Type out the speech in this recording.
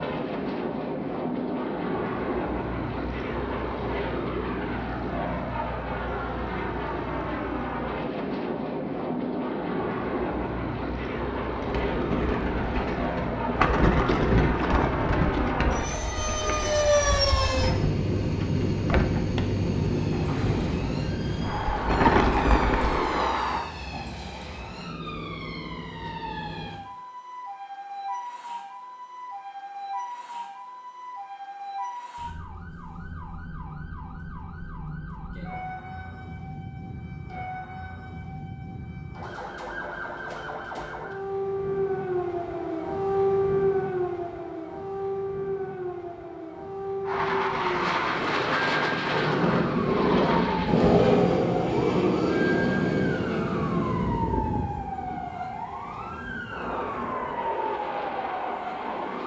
(no speech)